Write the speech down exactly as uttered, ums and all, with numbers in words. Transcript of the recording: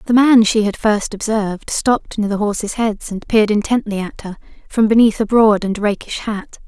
The man she had first observed stopped near the horses' heads and peered intently at her from beneath a broad and rakish hat.